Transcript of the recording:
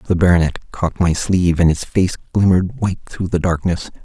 The baronet cocked my sleeve, and his face glimmered white through the darkness.